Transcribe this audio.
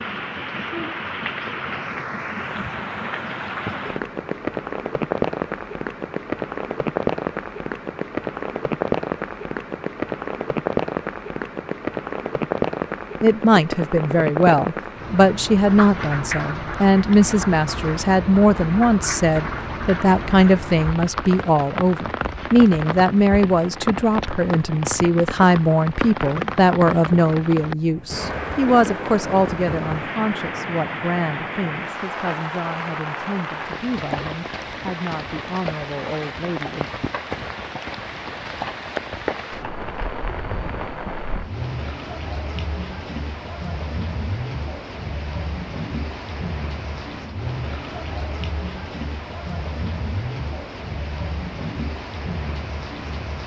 It might have been very well, but she had not done so, and Mrs. Masters had more than once said that that kind of thing must be all over, meaning that Mary was to drop her intimacy with high-born people that were of no real use. He was, of course, altogether unconscious what grand things his cousin John had intended to do by him, had not the honourable old lady